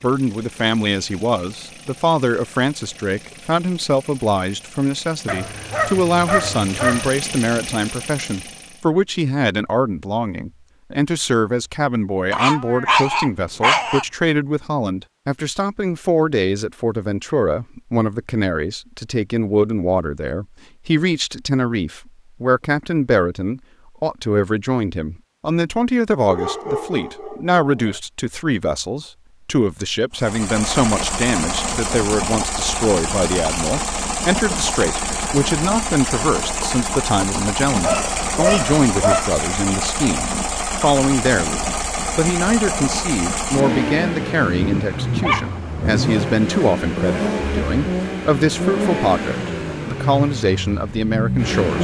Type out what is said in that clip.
Burdened with a family as he was, the father of Francis Drake found himself obliged, from necessity, to allow his son to embrace the maritime profession, for which he had an ardent longing, and to serve as cabin boy on board a coasting vessel which traded with Holland. After stopping 4 days at Fortaventura, one of the Canaries, to take in wood and water there, he reached Tenerife, where Captain Brereton ought to have rejoined him. On the 20th of August, the fleet, now reduced to 3 vessels, 2 of the ships having been so much damaged that they were at once destroyed by the Admiral, entered the strait, which had not been traversed since the time of Magellan. Only joined with his brothers in the scheme, following their lead, but he neither conceived nor began the carrying into execution, as he has been too often credited with doing, of this fruitful project, the colonization of the American shores.